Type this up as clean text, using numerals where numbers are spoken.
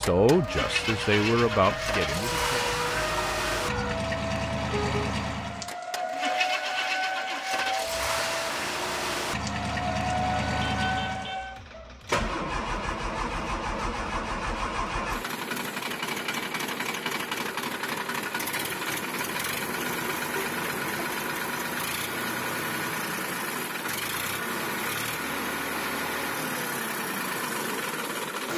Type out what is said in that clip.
So, just as they were about to get into the car...